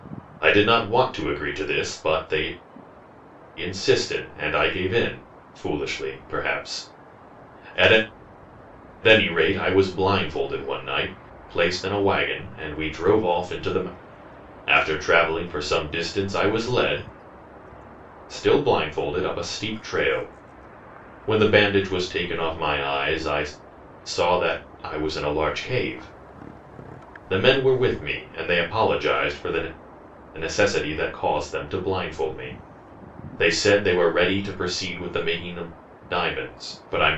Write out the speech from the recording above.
I did not want to agree to this, but they insisted, and I gave in, foolishly, perhaps. At any rate, I was blindfolded one night, placed in a wagon, and we drove off into the mountains. After traveling for some distance, I was led, still blindfolded, up a steep trail. When the bandage was taken off my eyes, I saw that I was in a large cave. The men were with me, and they apologized for the necessity that caused them to blindfold me. They said they were ready to proceed with the making of diamonds, but I'm